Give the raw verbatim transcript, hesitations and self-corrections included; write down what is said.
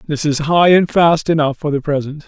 This is high and fast enough for the present.